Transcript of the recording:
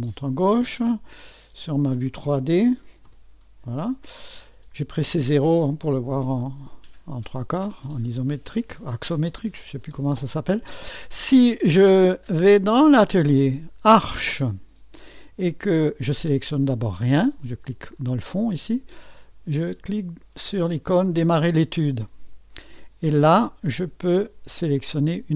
montre à gauche, sur ma vue 3D. Voilà. J'ai pressé 0 pour le voir en 3/4, en isométrique, axométrique, je ne sais plus comment ça s'appelle. Si je vais dans l'atelier Arche et que je sélectionne d'abord rien, je clique dans le fond ici, je clique sur l'icône démarrer l'étude. Et là, je peux sélectionner une